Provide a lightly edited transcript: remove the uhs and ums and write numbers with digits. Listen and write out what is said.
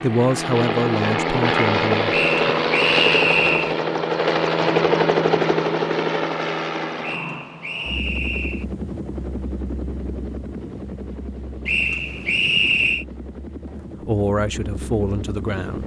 There was, however, a large party on board. Or I should have fallen to the ground.